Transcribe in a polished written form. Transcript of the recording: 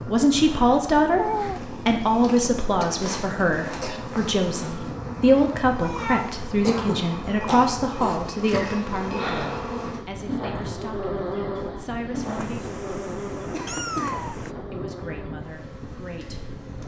Wasn't she Paul's daughter? And all this applause was for her, for Josie. The old couple crept through the kitchen and across the hall to the open parlor door, as if they were stalking Cyrus Harding. It was great, Mother, great.